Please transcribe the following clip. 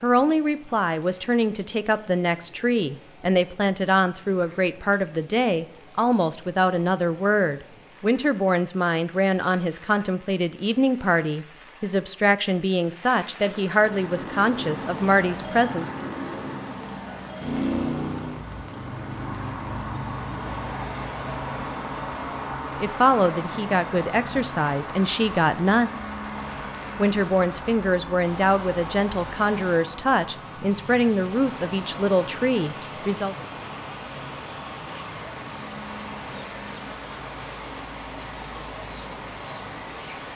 Her only reply was turning to take up the next tree, and they planted on through a great part of the day, almost without another word. Winterbourne's mind ran on his contemplated evening party, his abstraction being such that he hardly was conscious of Marty's presence. It followed that he got good exercise and she got none. Winterbourne's fingers were endowed with a gentle conjurer's touch in spreading the roots of each little tree,